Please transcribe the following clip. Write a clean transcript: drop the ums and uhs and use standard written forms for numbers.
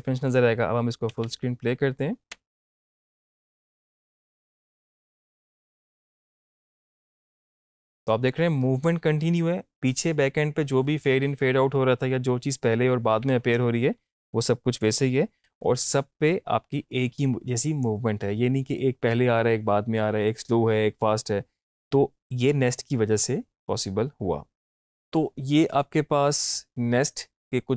Finish नज़र आएगा। अब हम इसको फुल स्क्रीन प्ले करते हैं। तो आप देख रहे हैं मूवमेंट कंटिन्यू है। पीछे बैक एंड पे जो भी फेड इन फेड आउट हो रहा था या जो चीज़ पहले और बाद में अपेयर हो रही है वो सब कुछ वैसे ही है, और सब पे आपकी एक ही जैसी मूवमेंट है। ये नहीं कि एक पहले आ रहा है एक बाद में आ रहा है, एक स्लो है एक फास्ट है। तो ये नेस्ट की वजह से पॉसिबल हुआ। तो ये आपके पास नेस्ट के कुछ